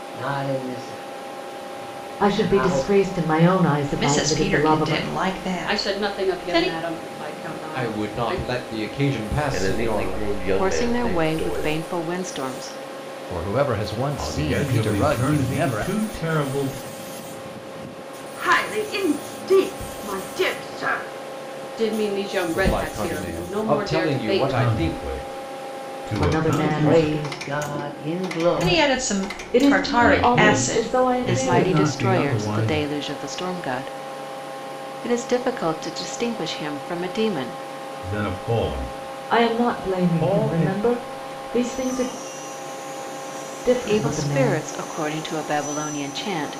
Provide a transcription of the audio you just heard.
Not in this. I should be disgraced in my own eyes if I admitted the love of her. Mrs. Peterkin didn't like that. I said nothing of him, madam. I would not let the occasion pass so long. Forcing their way with baneful windstorms. For whoever has once seen Peter Rudd never... Too terrible. Highly indeed, my dear sir. Did mean these young redheads here. No more telling you what I think. Another man raised God in glory. And he added some tartaric acid, his mighty destroyers, the deluge of the storm god. It is difficult to distinguish him from a demon. Then a poem. I am not blaming him, remember? These things are different. Evil spirits, according to a Babylonian chant,